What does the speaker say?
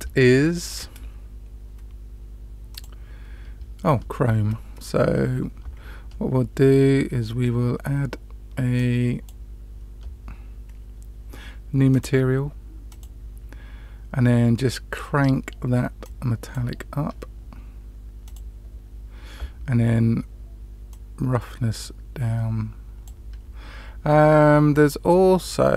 is Chrome. So what we'll do is we will add a new material and then just crank that metallic up and then roughness down. There's also